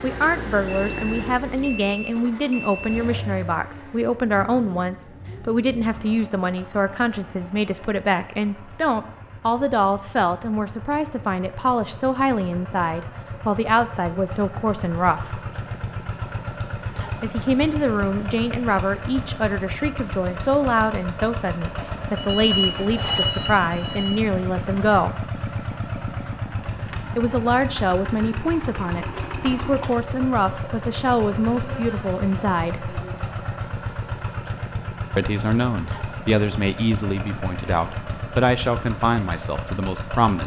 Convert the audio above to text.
We aren't burglars, and we haven't any gang, and we didn't open your missionary box. We opened our own once, but we didn't have to use the money, so our consciences made us put it back, and don't." All the dolls felt and were surprised to find it polished so highly inside, while the outside was so coarse and rough. As he came into the room, Jane and Robert each uttered a shriek of joy so loud and so sudden that the ladies leaped with surprise and nearly let them go. It was a large shell with many points upon it. These were coarse and rough, but the shell was most beautiful inside. Are known. The others may easily be pointed out, but I shall confine myself to the most prominent